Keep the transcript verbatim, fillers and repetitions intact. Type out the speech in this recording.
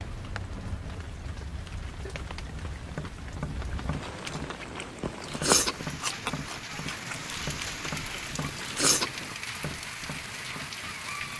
(no speech)